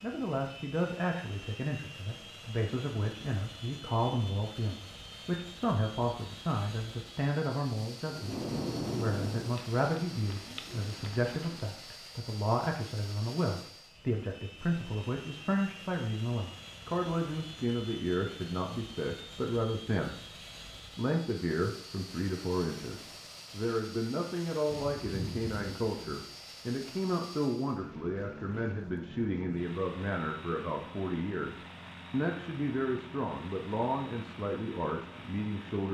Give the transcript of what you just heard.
Nevertheless, he does actually take an interest in it, the basis of which, in us, we call the moral feeling, which some have falsely assigned as the standard of our moral judgment, whereas it must rather be viewed as a subjective effect that the law exercises on the will, the objective principle of which is furnished by reason alone. Cartilage and skin of the ear should not be thick, but rather thin. Length of ear from 3 to 4 inches. There has been nothing at all like it in canine culture, and it came out so wonderfully after men had been shooting in the above manner for about 40 years. Neck should be very strong, but long and slightly arched, meeting shoulders